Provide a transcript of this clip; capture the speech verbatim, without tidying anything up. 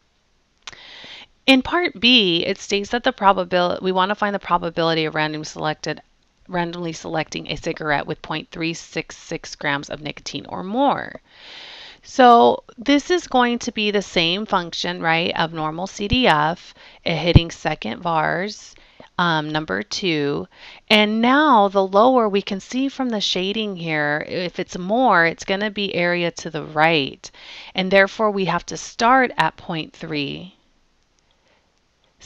In part B, it states that the probability, we want to find the probability of random selected, randomly selecting a cigarette with zero point three six six grams of nicotine or more. So this is going to be the same function, right, of normal C D F, it hitting second vars, um, number two. And now the lower, we can see from the shading here, if it's more, it's going to be area to the right. And therefore, we have to start at zero point three.